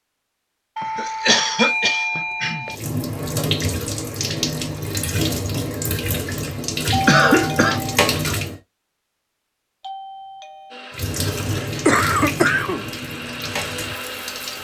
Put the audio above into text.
(no speech)